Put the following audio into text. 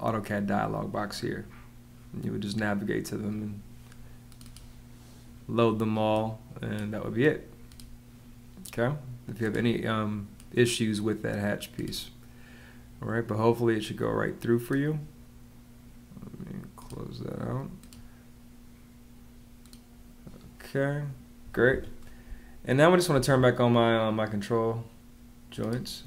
AutoCAD dialog box here. And you would just navigate to them and load them all, and that would be it. Okay, if you have any issues with that hatch piece. Alright, but hopefully it should go right through for you. Let me close that out. Okay, great. And now I just want to turn back on my my control joints.